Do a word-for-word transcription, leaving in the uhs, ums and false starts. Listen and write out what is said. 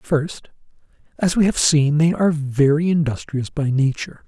First, as we have seen, they are very industrious by nature.